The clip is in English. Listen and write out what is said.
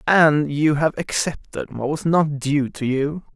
and you have accepted what was not due to you.